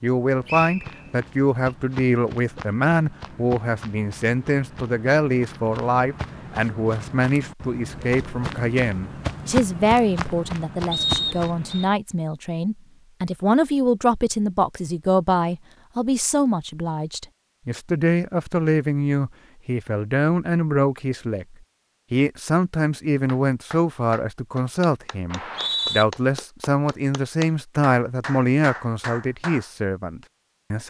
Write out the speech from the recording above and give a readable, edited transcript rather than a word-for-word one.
you will find that you have to deal with a man who has been sentenced to the galleys for life and who has managed to escape from Cayenne. It is very important that the letter should go on tonight's mail train, and if one of you will drop it in the box as you go by, I'll be so much obliged. Yesterday, after leaving you, he fell down and broke his leg. He sometimes even went so far as to consult him, doubtless somewhat in the same style that Molière consulted his servant. Yes,